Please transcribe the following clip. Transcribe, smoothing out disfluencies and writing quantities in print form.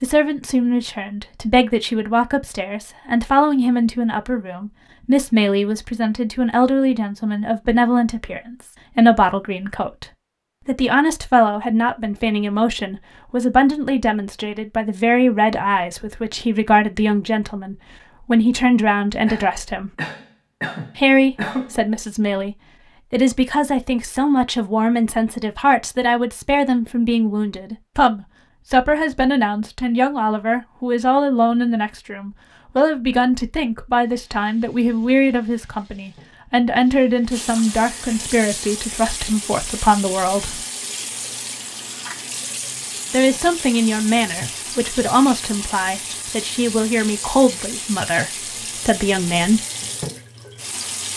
The servant soon returned, to beg that she would walk upstairs, and following him into an upper room, Miss Maylie was presented to an elderly gentleman of benevolent appearance, in a bottle-green coat. That the honest fellow had not been feigning emotion was abundantly demonstrated by the very red eyes with which he regarded the young gentleman when he turned round and addressed him. "Harry," said Mrs. Maylie, "it is because I think so much of warm and sensitive hearts that I would spare them from being wounded. Come, supper has been announced, and young Oliver, who is all alone in the next room, will have begun to think by this time that we have wearied of his company, and entered into some dark conspiracy to thrust him forth upon the world." "There is something in your manner which would almost imply that she will hear me coldly, mother," said the young man.